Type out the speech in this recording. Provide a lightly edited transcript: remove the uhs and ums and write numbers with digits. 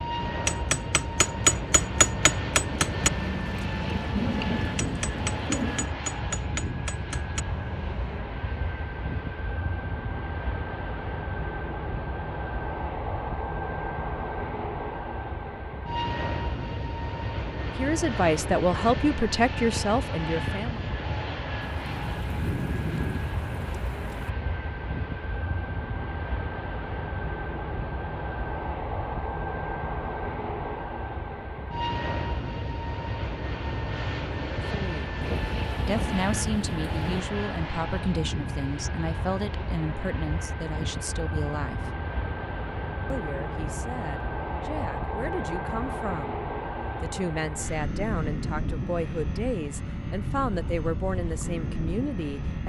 Here's advice that will help you protect yourself and your family. Death now seemed to me the usual and proper condition of things, and I felt it an impertinence that I should still be alive. Earlier, he said, "Jack, where did you come from?" The two men sat down and talked of boyhood days and found that they were born in the same community